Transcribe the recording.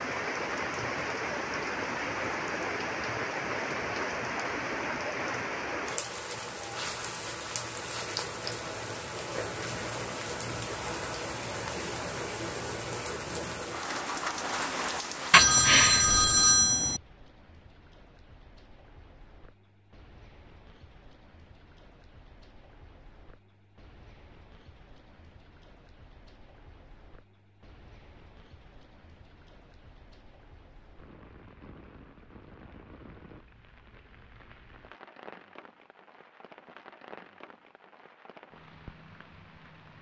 (no speech)